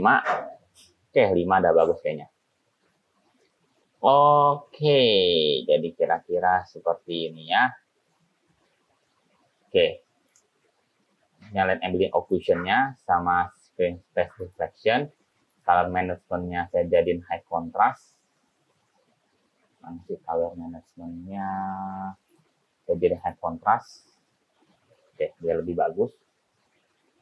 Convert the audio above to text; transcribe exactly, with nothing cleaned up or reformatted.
lima. Oke, lima udah bagus kayaknya. Oke, jadi kira-kira seperti ini ya. Oke. Nyalain ambient occlusion-nya sama screen space reflection. Color management-nya saya jadiin high contrast. Nanti color management-nya saya jadiin high contrast. Oke, biar lebih bagus.